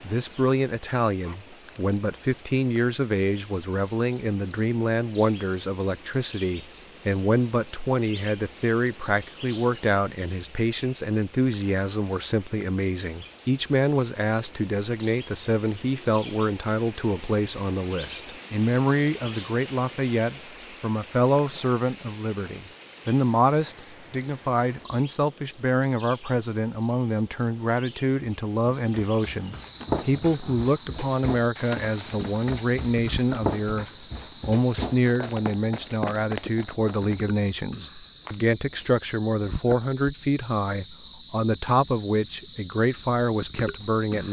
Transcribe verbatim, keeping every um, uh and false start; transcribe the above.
This brilliant Italian, when but fifteen years of age, was reveling in the dreamland wonders of electricity, and when but twenty had the theory practically worked out, and his patience and enthusiasm were simply amazing. Each man was asked to designate the seven he felt were entitled to a place on the list. In memory of the great Lafayette, from a fellow servant of liberty. Then the modest, dignified, unselfish bearing of our president among them turned gratitude into love and devotion. People who looked upon America as the one great nation of the earth almost sneered when they mentioned our attitude toward the League of Nations. A gigantic structure more than four hundred feet high, on the top of which a great fire was kept burning at night.